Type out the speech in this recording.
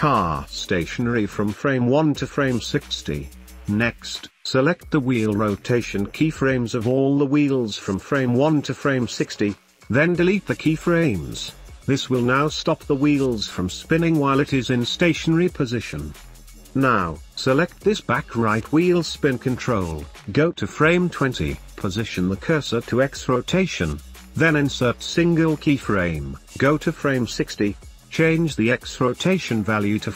Car stationary from frame 1 to frame 60. Next, select the wheel rotation keyframes of all the wheels from frame 1 to frame 60, then delete the keyframes. This will now stop the wheels from spinning while it is in stationary position. Now, select this back right wheel spin control, go to frame 20, position the cursor to X rotation, then insert single keyframe, go to frame 60, change the X rotation value to